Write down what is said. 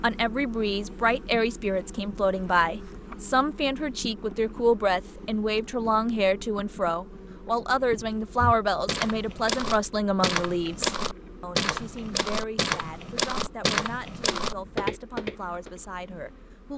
On every breeze, bright, airy spirits came floating by. Some fanned her cheek with their cool breath and waved her long hair to and fro, while others rang the flower bells and made a pleasant rustling among the leaves. She seemed very sad, for drops that were not dew fell fast upon the flowers beside her,